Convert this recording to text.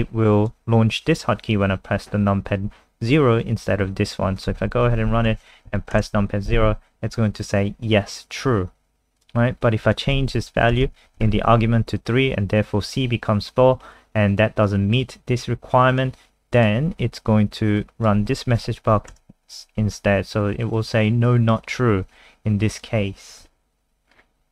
it will launch this hotkey when I press the numpad 0 instead of this one. So if I go ahead and run it and press numpad 0, it's going to say yes, true. Right? But if I change this value in the argument to 3 and therefore C becomes 4 and that doesn't meet this requirement, then it's going to run this message box instead. So it will say no, not true in this case.